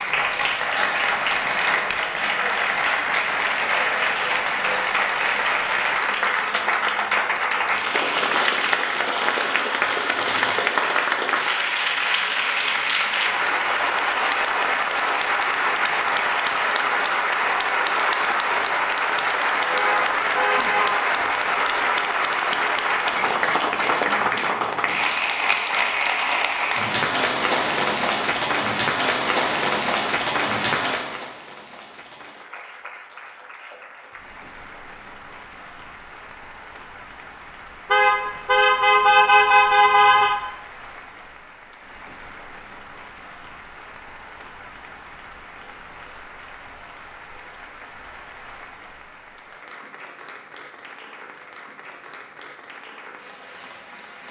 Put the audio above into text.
(no speech)